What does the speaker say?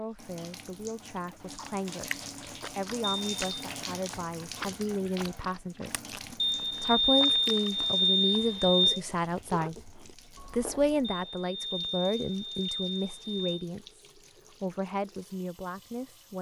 thoroughfare, the wheel track was clanged. Every omnibus that clattered by was heavily laden with passengers. Tarpaulins gleamed over the knees of those who sat outside. This way and that the lights were blurred into a misty radiance. Overhead was mere blackness.